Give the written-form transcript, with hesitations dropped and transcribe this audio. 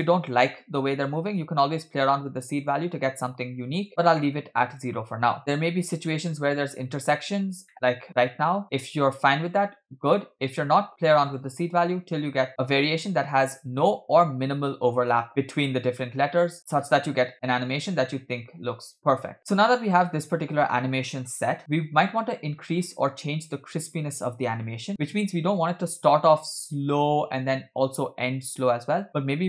you don't like the way they're moving, you can always play around with the seed value to get something unique, but I'll leave it at 0 for now. There may be situations where there's intersections, like right now. If you're fine with that, good. If you're not, play around with the seed value till you get a variation that has no or minimal overlap between the different letters, such that you get an animation that you think looks perfect. So now that we have this particular animation set, we might want to increase or change the crispiness of the animation, which means we don't want it to start off slow and then also end slow as well, but maybe